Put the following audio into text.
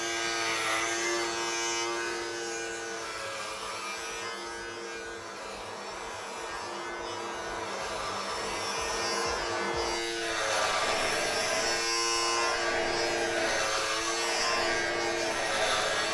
(no speech)